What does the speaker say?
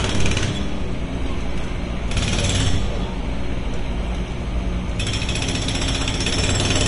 (no speech)